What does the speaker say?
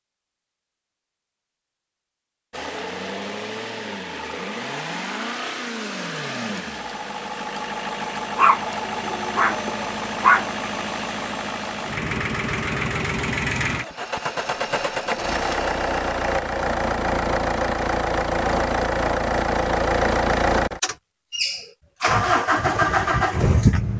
(no speech)